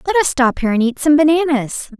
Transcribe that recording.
Let us stop here and eat some bananas.